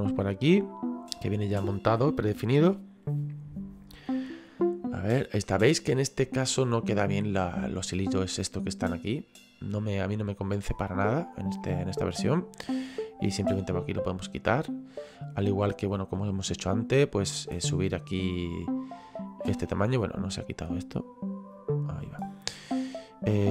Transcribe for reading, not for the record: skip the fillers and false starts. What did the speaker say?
Vamos por aquí, que viene ya montado, predefinido. A ver, ahí está. Veis que en este caso no queda bien los hilitos esto que están aquí. A mí no me convence para nada en esta versión. Y simplemente por aquí lo podemos quitar. Al igual que, bueno, como hemos hecho antes, pues subir aquí este tamaño. Bueno, no se ha quitado esto. Ahí va.